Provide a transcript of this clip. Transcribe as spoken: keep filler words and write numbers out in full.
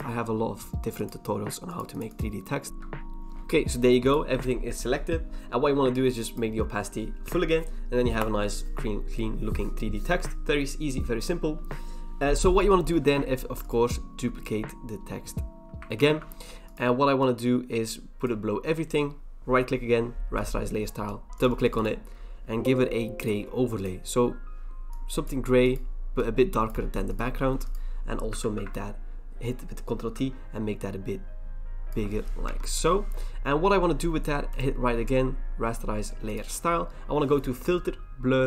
I have a lot of different tutorials on how to make three D text. Okay, so there you go, everything is selected, and what you want to do is just make the opacity full again, and then you have a nice clean, clean looking three D text. Very easy, very simple. Uh, so what you want to do then is, of course, duplicate the text again. And what I want to do is put it below everything, right click again, rasterize layer style, double click on it, and give it a gray overlay. So something gray, but a bit darker than the background, and also make that, hit with control T and make that a bit bigger like so. And what I want to do with that, hit right again, rasterize layer style. I want to go to filter, blur,